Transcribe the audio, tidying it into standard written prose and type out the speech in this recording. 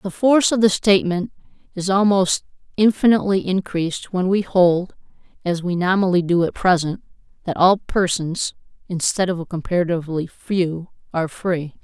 The force of the statement is almost infinitely increased when we hold, as we nominally do at present, that all persons, instead of a comparatively few, are free.